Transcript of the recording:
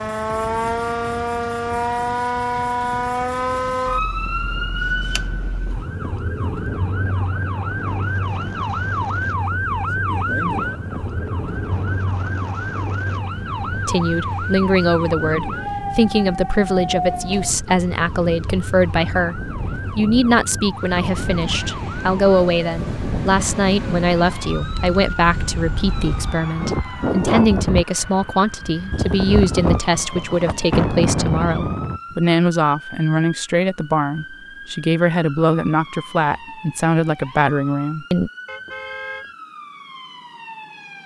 Continued, lingering over the word, thinking of the privilege of its use as an accolade conferred by her. You need not speak when I have finished. I'll go away then. Last night, when I left you, I went back to repeat the experiment, intending to make a small quantity to be used in the test which would have taken place tomorrow. But Nan was off, and running straight at the barn, she gave her head a blow that knocked her flat and sounded like a battering ram.